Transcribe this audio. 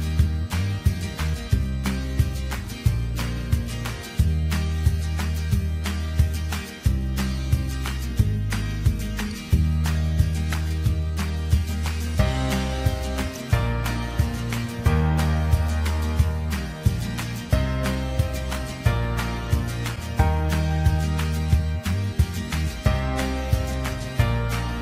(no speech)